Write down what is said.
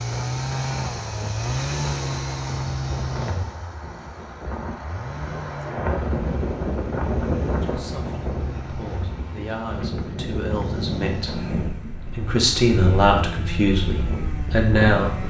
Softly in the port, the eyes of the two elders met, and Christina laughed confusedly. And now,